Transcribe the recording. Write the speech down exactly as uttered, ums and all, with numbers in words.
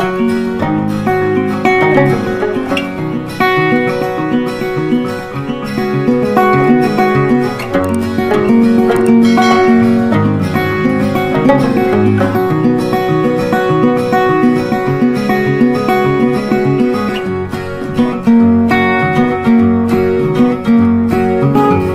(no speech)